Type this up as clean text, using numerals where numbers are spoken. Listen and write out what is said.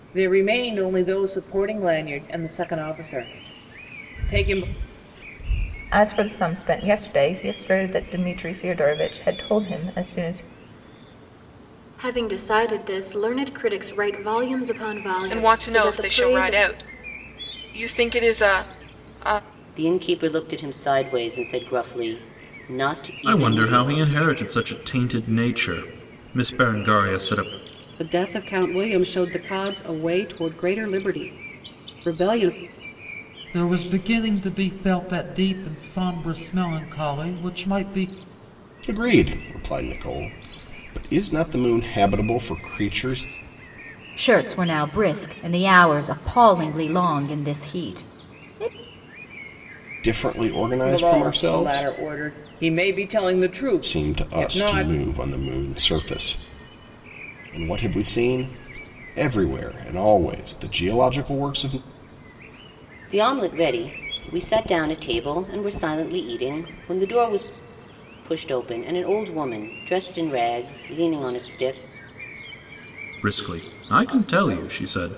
There remained only those supporting Lanyard and the second officer. Take him. As for the sum spent yesterday, he asserted that Dmitri Fyodorovich had told him as soon as... Having decided this, learned critics write volumes upon volumes... And want to know if they shall ride out. You think it is a... The innkeeper looked at him sideways and said gruffly, "Not even... I wonder how he inherited such a tainted nature." Miss Berengaria set up. The death of Count William showed the Cods a way toward greater liberty. Rebellion... There was beginning to be felt that deep and sombrous melancholy which might be... Agreed, replied Nicole. But is not the moon habitable for creatures? Shirts were now brisk, and the hours appallingly long in this heat. Differently organized from ourselves? The latter ordered. He may be telling the truth. Seemed to us to move on the moon's surface. And what have we seen? Everywhere and always the geological works of... The omelet ready, we sat down at table and were silently eating when the door was pushed open and an old woman, dressed in rags, leaning on a stick. Briskly, "I can tell you," she said,